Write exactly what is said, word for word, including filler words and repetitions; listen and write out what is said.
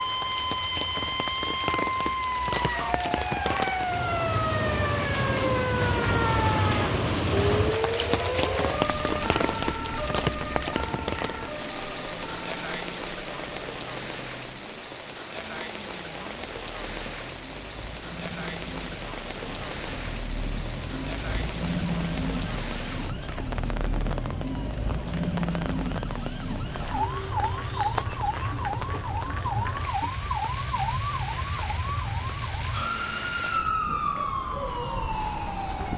(no speech)